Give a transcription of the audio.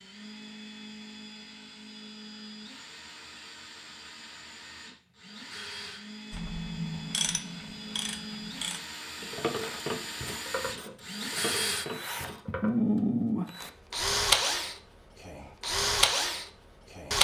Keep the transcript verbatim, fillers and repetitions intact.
Ooh. Okay. Okay.